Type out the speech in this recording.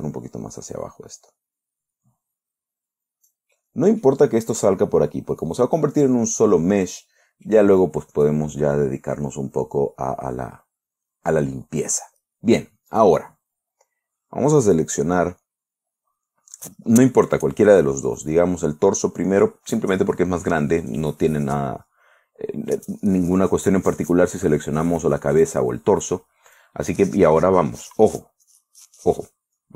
un poquito más hacia abajo esto. No importa que esto salga por aquí, porque como se va a convertir en un solo mesh, ya luego pues podemos ya dedicarnos un poco a la limpieza. Bien, ahora vamos a seleccionar, no importa cualquiera de los dos, digamos el torso primero, simplemente porque es más grande, no tiene nada, ninguna cuestión en particular si seleccionamos o la cabeza o el torso. Así que, y ahora vamos, ojo,